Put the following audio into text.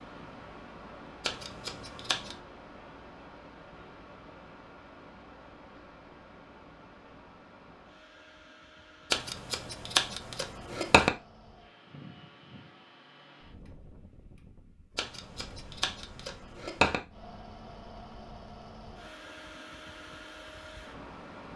(no speech)